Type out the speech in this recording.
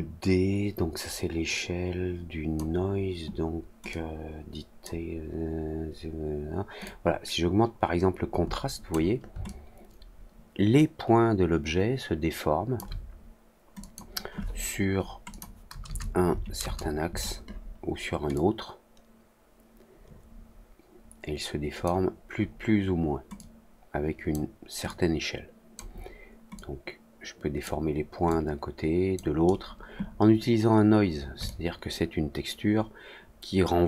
D, donc ça c'est l'échelle du noise, donc voilà, si j'augmente par exemple le contraste, vous voyez, les points de l'objet se déforment sur un certain axe ou sur un autre, et ils se déforment plus ou moins avec une certaine échelle. Donc je peux déformer les points d'un côté, de l'autre, en utilisant un noise, c'est-à-dire que c'est une texture qui renvoie